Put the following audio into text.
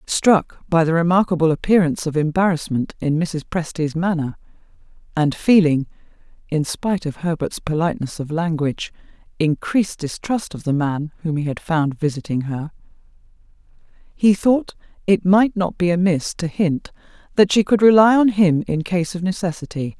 struck by the remarkable appearance of embarrassment in Mrs. Presty's manner, and feeling, in spite of Herbert's politeness of language, increased distrust of the man whom he had found visiting her, he thought it might not be amiss to hint that she could rely on him in case of necessity,